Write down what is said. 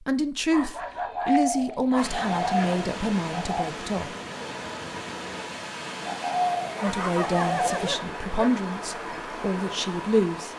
And in truth, Lizzie almost had made up her mind to break it off. And to weigh down sufficient preponderance all that she would lose.